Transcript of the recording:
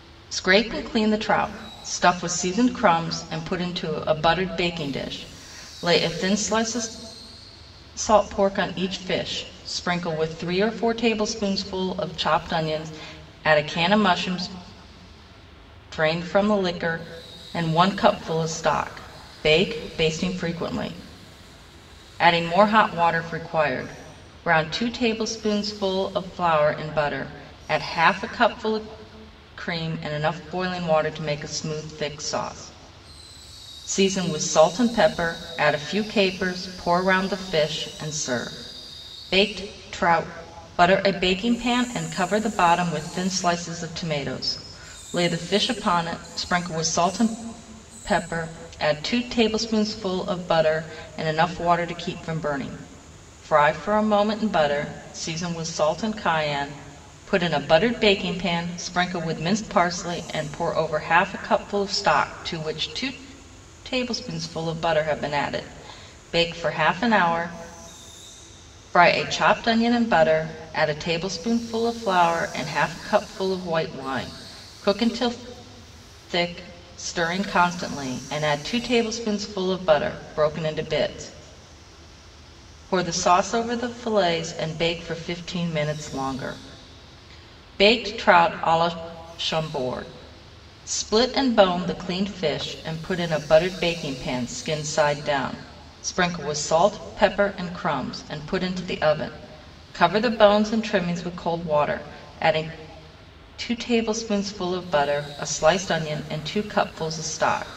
Scrape and clean the trout, stuff with seasoned crumbs, and put into a buttered baking dish. Lay a thin slice of salt pork on each fish. Sprinkle with 3 or 4 tablespoonfuls of chopped onions, add a can of mushrooms drained from the liquor, and 1 cupful of stock. Bake, basting frequently. Adding more hot water if required. Brown 2 tablespoonfuls of flour in butter. Add half a cupful of cream and enough boiling water to make a smooth, thick sauce. Season with salt and pepper, add a few capers, pour around the fish, and serve. Baked trout. Butter a baking pan and cover the bottom with thin slices of tomatoes. Lay the fish upon it, sprinkle with salt and pepper, add 2 tablespoonfuls of butter and enough water to keep from burning. Fry for a moment in butter, season with salt and cayenne. Put in a buttered baking pan, sprinkle with minced parsley, and pour over half a cupful of stock to which 2 tablespoonfuls of butter have been added. Bake for half an hour. Fry a chopped onion in butter, add a tablespoonful of flour and half a cupful of white wine. Cook until thick, stirring constantly, and add 2 tablespoonfuls of butter, broken into bits. Pour the sauce over the fillets and bake for 15 minutes longer. Baked trout a la Chambord. Split and bone the cleaned fish and put in a buttered baking pan, skin side down. Sprinkle with salt, pepper, and crumbs, and put into the oven. Cover the bones and trimmings with cold water, adding 2 tablespoonfuls of butter, a sliced onion, and 2 cupfuls of stock.